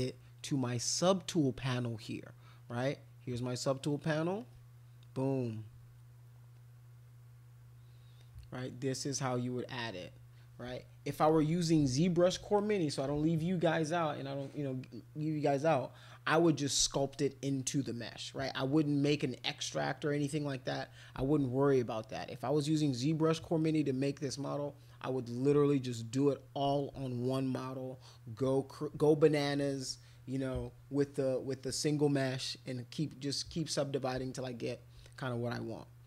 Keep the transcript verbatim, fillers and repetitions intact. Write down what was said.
to my subtool panel here, right? Here's my subtool panel. Boom. Right? This is how you would add it, right? If I were using ZBrush Core Mini, so I don't leave you guys out and I don't, you know, leave you guys out, I would just sculpt it into the mesh, right? I wouldn't make an extract or anything like that. I wouldn't worry about that. If I was using ZBrush Core Mini to make this model, I would literally just do it all on one model, go go bananas, you know, with the with the single mesh, and keep just keep subdividing till I get kind of what I want.